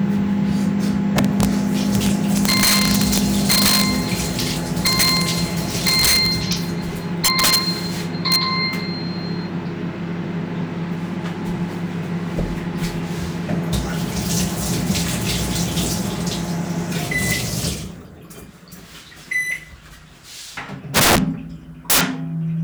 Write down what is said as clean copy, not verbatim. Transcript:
(no speech)